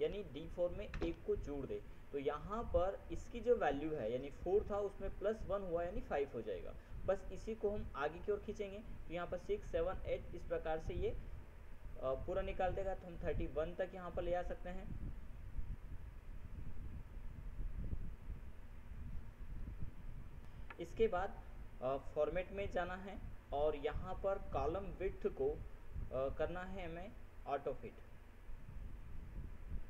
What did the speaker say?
यानी D4 में 1 को जोड़ दे, तो यहाँ पर इसकी जो वैल्यू है यानी 4 था उसमें +1 हुआ यानी 5 हो जाएगा। बस इसी को हम आगे की ओर खींचेंगे तो यहाँ पर 6, 7, 8 इस प्रकार से ये पूरा निकाल देगा, तो हम 31 तक यहाँ पर ले आ सकते हैं। इसके बाद फॉर्मेट में जाना है और यहाँ पर कॉलम विड्थ को करना है हमें ऑटो फिट।